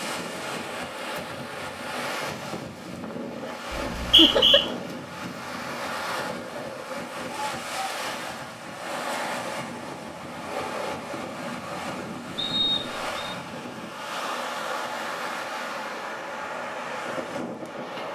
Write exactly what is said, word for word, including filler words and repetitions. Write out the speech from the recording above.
(no speech)